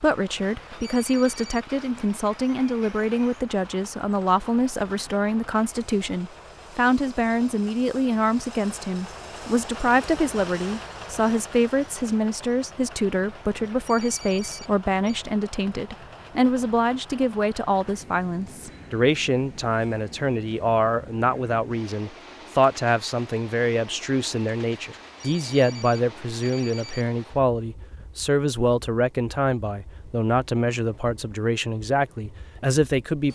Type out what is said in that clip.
But Richard, because he was detected in consulting and deliberating with the judges on the lawfulness of restoring the Constitution, found his barons immediately in arms against him, was deprived of his liberty, saw his favorites, his ministers, his tutor, butchered before his face, or banished and attainted, and was obliged to give way to all this violence. Duration, time, and eternity are, not without reason, thought to have something very abstruse in their nature. These yet, by their presumed and apparent equality, serve as well to reckon time by, though not to measure the parts of duration exactly, as if they could be